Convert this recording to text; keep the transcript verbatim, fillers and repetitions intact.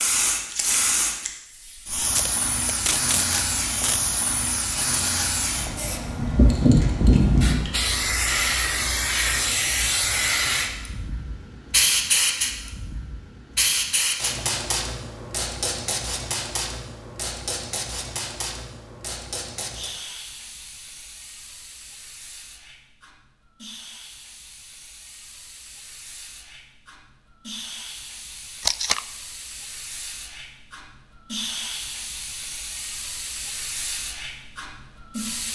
(no speech)